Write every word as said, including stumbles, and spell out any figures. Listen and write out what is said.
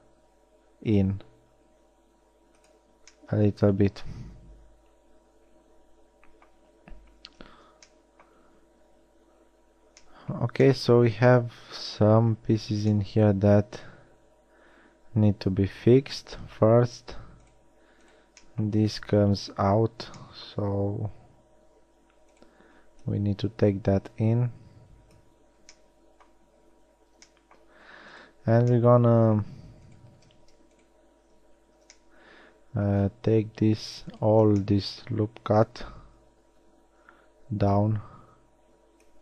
in a little bit. Okay, so we have some pieces in here that need to be fixed first. This comes out, so we need to take that in, and we're gonna uh, take this all this loop cut down